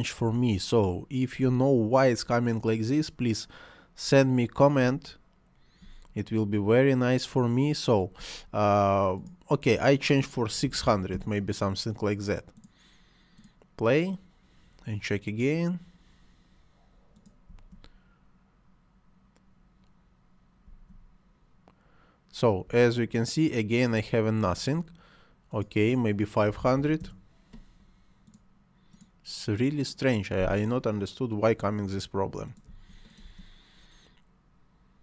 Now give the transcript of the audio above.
for me. So if you know why it's coming like this, please send me comment. It will be very nice for me. So okay, I changed for 600, maybe something like that. Play and check again. So as you can see, again I have nothing. Okay, maybe 500. It's really strange. I not understood why coming this problem.